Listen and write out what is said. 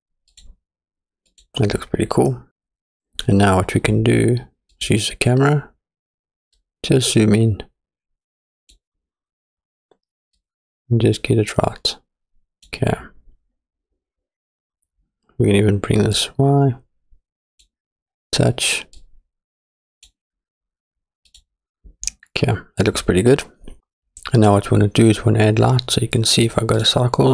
That looks pretty cool. And now what we can do is use the camera to zoom in and just get it right. Okay. We can even bring this Y, touch. Okay, that looks pretty good. And now what we want to do is we want to add light, so you can see if I go to cycle.